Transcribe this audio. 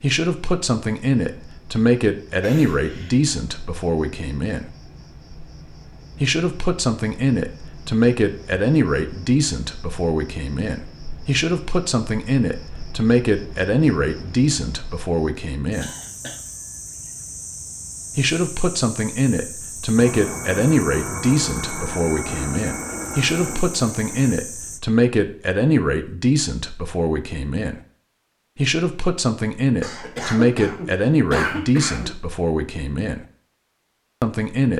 He should have put something in it to make it, at any rate, decent before we came in. He should have put something in it to make it, at any rate, decent before we came in. He should have put something in it to make it, at any rate, decent before we came in. He should have put something in it to make it, at any rate, decent before we came in. He should have put something in it to make it, at any rate, decent before we came in. He should have put something in it to make it, at any rate, decent before we came in. Something in it